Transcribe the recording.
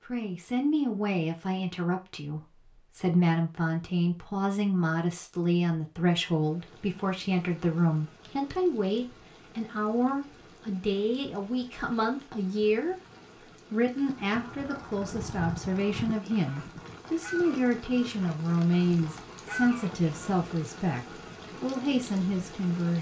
"Pray send me away if I interrupt you," said Madame Fontaine, pausing modestly on the threshold before she entered the room. "Can't I wait an hour, a day, a week, a month, a year?" Written after the closest observation of him, this new irritation of Romayne's sensitive self respect will hasten his conversion.